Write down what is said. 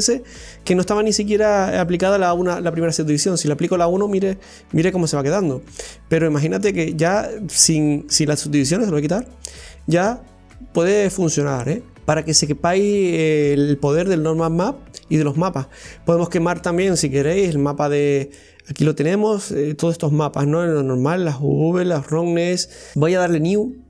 que no estaba ni siquiera aplicada la primera subdivisión. Si le aplico la 1, mire cómo se va quedando. Pero imagínate que ya sin las subdivisiones, se lo voy a quitar, ya puede funcionar, Para que sepáis el poder del normal map y de los mapas. Podemos quemar también, si queréis, el mapa de... Aquí lo tenemos, todos estos mapas, ¿no? En lo normal, las UV, las roughness. Voy a darle new